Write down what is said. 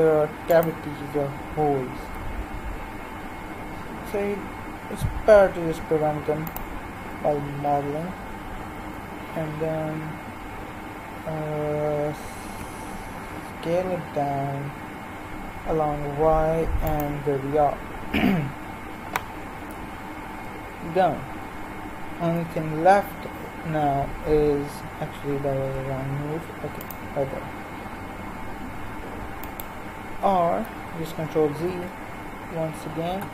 cavities or holes. So it's better to just prevent them while modeling, and then scale it down along Y and there we are. Done. Only thing left now is actually the wrong move. Okay, right there. Or just Control Z once again